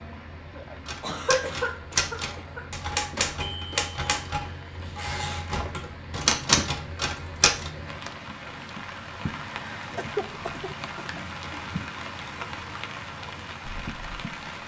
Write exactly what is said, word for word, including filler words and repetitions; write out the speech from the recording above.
(no speech)